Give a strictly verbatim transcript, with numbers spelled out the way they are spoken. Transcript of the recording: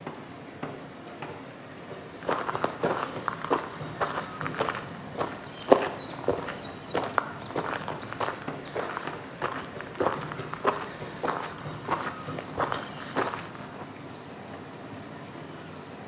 (no speech)